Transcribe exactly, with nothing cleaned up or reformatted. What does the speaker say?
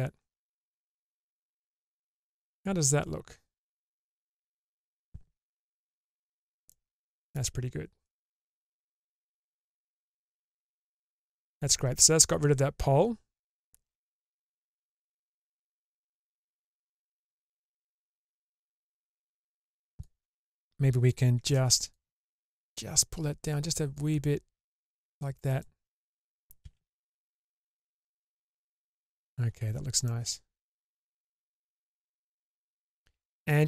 that. How does that look? That's pretty good. That's great. So that's got rid of that pole. Maybe we can just, just pull that down just a wee bit like that. Okay, that looks nice. And